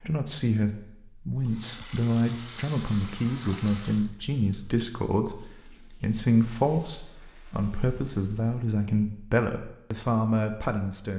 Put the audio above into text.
I do not see her wince, though I drum upon the keys with most ingenious discords, and sing false on purpose as loud as I can bellow. The farmer Puddingstone